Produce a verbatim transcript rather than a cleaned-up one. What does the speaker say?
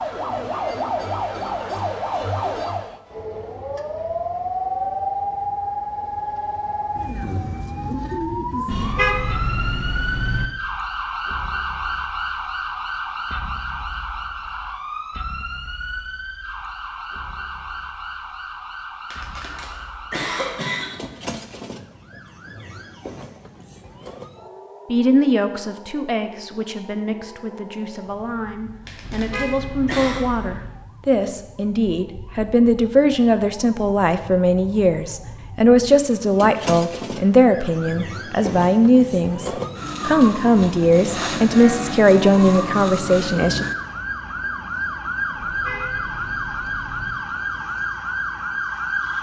Beat in the yolks of two eggs which have been mixed with the juice of a lime, and a tablespoonful of water. This, indeed, had been the diversion of their simple life for many years, and was just as delightful, in their opinion, as buying new things. "Come, come, dears," and Missus Carey joined in the conversation as she